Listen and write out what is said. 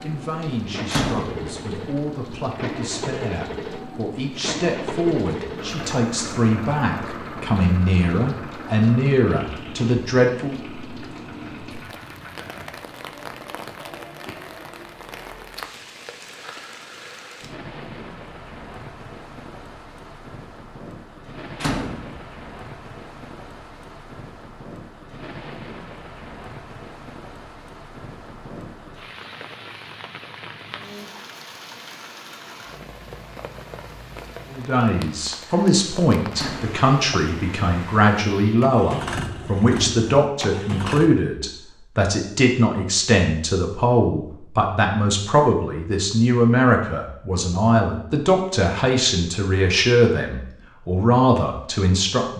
In vain she struggles with all the pluck of despair, for each step forward she takes 3 back, coming nearer and nearer to the dreadful days. From this point, the country became gradually lower, from which the doctor concluded that it did not extend to the pole, but that most probably this new America was an island. The doctor hastened to reassure them, or rather to instruct